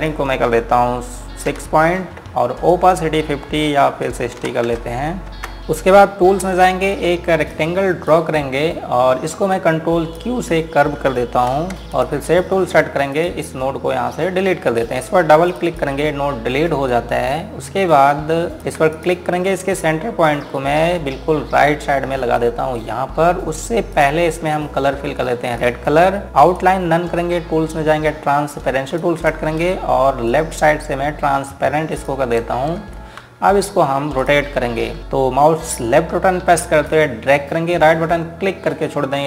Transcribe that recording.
को मैं कर लेता हूँ 6 पॉइंट और ओपासिटी 50 या फिर 60 कर लेते हैं। उसके बाद टूल्स में जाएंगे, एक रेक्टेंगल ड्रॉ करेंगे और इसको मैं कंट्रोल Q से कर्व कर देता हूँ और फिर शेप टूल सेट करेंगे। इस नोड को यहाँ से डिलीट कर देते हैं। इस पर डबल क्लिक करेंगे, नोड डिलीट हो जाता है। उसके बाद इस पर क्लिक करेंगे, इसके सेंटर पॉइंट को मैं बिल्कुल राइट साइड में लगा देता हूँ यहाँ पर। उससे पहले इसमें हम कलर फिल कर लेते हैं रेड कलर। आउटलाइन नन करेंगे, टूल्स में जाएंगे, ट्रांसपेरेंसी टूल सेट करेंगे और लेफ्ट साइड से मैं ट्रांसपेरेंट इसको कर देता हूँ। अब इसको हम रोटेट करेंगे तो माउस लेफ्ट बटन प्रेस करते हुए ड्रैग करेंगे, राइट बटन क्लिक करके छोड़ देंगे।